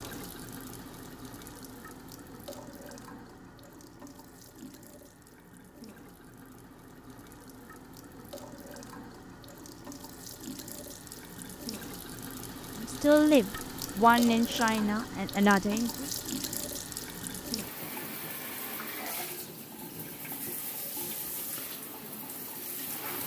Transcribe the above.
Still lived, one in China and another in Greece.